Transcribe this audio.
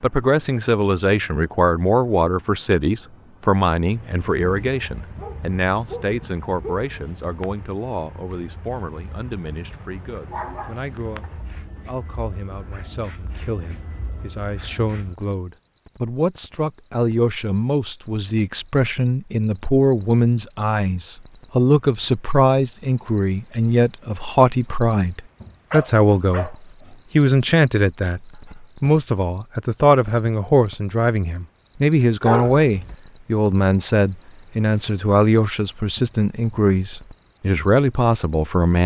But progressing civilization required more water for cities, for mining, and for irrigation. And now states and corporations are going to law over these formerly undiminished free goods. When I grow up, I'll call him out myself and kill him. His eyes shone and glowed. But what struck Alyosha most was the expression in the poor woman's eyes, a look of surprised inquiry and yet of haughty pride. That's how we'll go. He was enchanted at that, most of all at the thought of having a horse and driving him. Maybe he has gone away, the old man said, in answer to Alyosha's persistent inquiries. It is rarely possible for a man